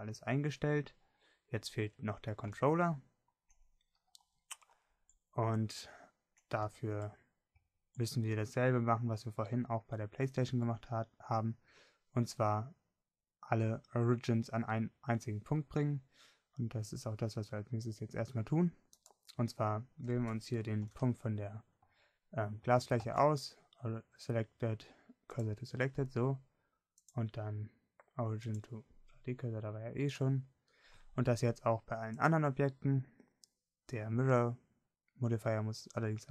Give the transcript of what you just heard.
Alles eingestellt. Jetzt fehlt noch der Controller. Und dafür müssen wir dasselbe machen, was wir vorhin auch bei der PlayStation gemacht haben. Und zwar alle Origins an einen einzigen Punkt bringen. Und das ist auch das, was wir als nächstes jetzt erstmal tun. Und zwar wählen wir uns hier den Punkt von der Glasfläche aus. Selected, Cursor to Selected, so. Und dann Origin to 3D-Cursor, da war ja eh schon. Und das jetzt auch bei allen anderen Objekten. Der Mirror Modifier muss allerdings